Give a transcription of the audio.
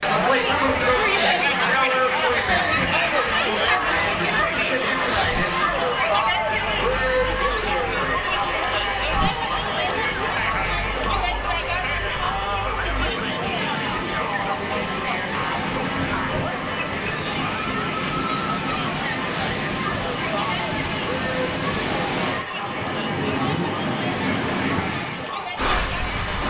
(no speech)